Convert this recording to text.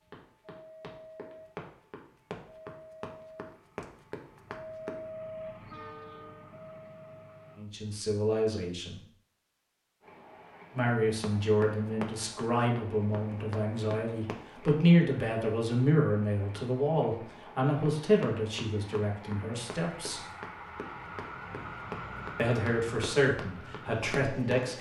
Ancient civilization. Marius endured an indescribable moment of anxiety, but near the bed there was a mirror nailed to the wall, and it was thither that she was directing her steps. They had heard for certain, had threatened